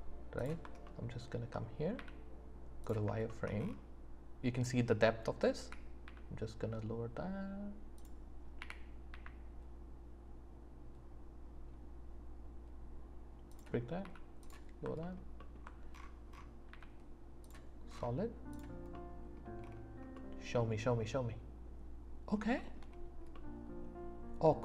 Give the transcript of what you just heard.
right? I'm just going to come here, go to wireframe. You can see the depth of this. I'm just going to lower that. Break that, lower that. Solid. Show me. Okay.